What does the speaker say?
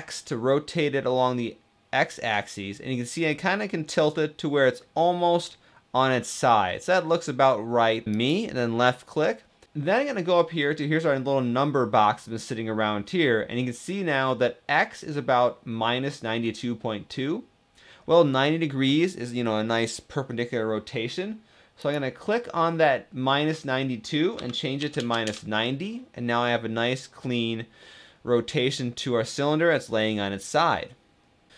X to rotate it along the X-axis, and you can see I kind of can tilt it to where it's almost on its side. So that looks about right to me, and then left click. Then I'm going to go up here to, here's our little number box that's been sitting around here, and you can see now that X is about minus 92.2. Well, 90 degrees is, you know, a nice perpendicular rotation. So I'm going to click on that minus 92 and change it to minus 90, and now I have a nice clean rotation to our cylinder that's laying on its side.